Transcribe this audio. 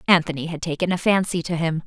Anthony had taken a fancy to him.